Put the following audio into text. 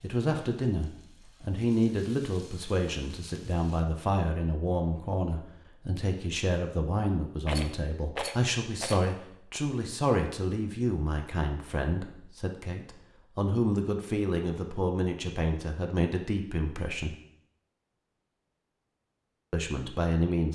It was after dinner, and he needed little persuasion to sit down by the fire in a warm corner and take his share of the wine that was on the table. "I shall be sorry, truly sorry, to leave you, my kind friend," said Kate, on whom the good feeling of the poor miniature painter had made a deep impression. By any means